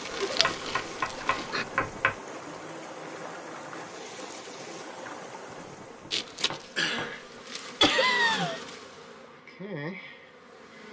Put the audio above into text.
Okay.